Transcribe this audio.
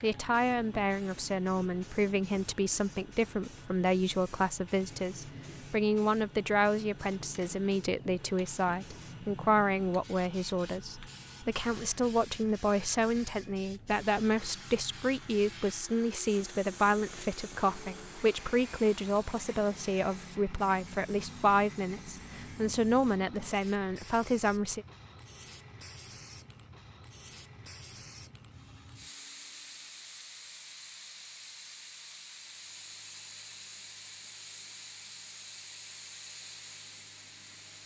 the attire and bearing of Sir Norman proving him to be something different from their usual class of visitors, bringing one of the drowsy apprentices immediately to his side, inquiring what were his orders. The Count was still watching the boy so intently that most discreet youth was suddenly seized with a violent fit of coughing, which precluded all possibility of reply for at least 5 minutes, and Sir Norman at the same moment felt his arm receive